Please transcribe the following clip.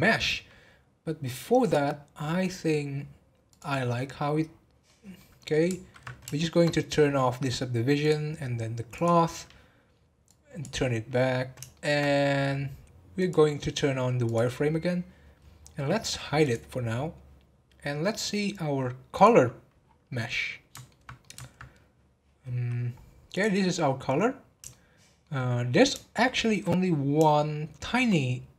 mesh. But before that, I think I like how it, okay, we're just going to turn off this subdivision and then the cloth and turn it back, and we're going to turn on the wireframe again, and let's hide it for now, and let's see our color mesh. Okay, this is our color. There's actually only one tiny